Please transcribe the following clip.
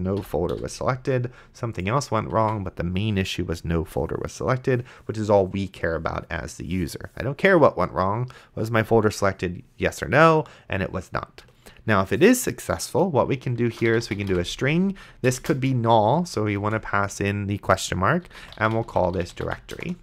no folder was selected. Something else went wrong, but the main issue was no folder was selected, which is all we care about as the user. I don't care what went wrong. Was my folder selected, yes or no? And it was not. Now, if it is successful, what we can do here is we can do a string. This could be null, so we want to pass in the question mark, and we'll call this directory.